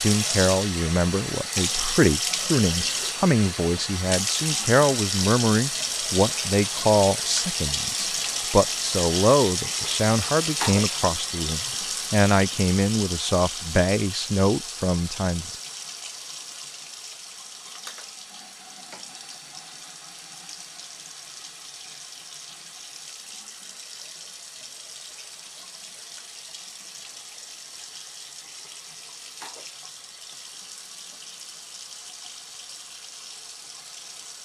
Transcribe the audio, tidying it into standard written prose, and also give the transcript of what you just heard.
Soon Carol, you remember, what a pretty, crooning, humming voice he had. Soon Carol was murmuring what they call seconds, but so low that the sound hardly came across the room. And I came in with a soft bass note from time to time.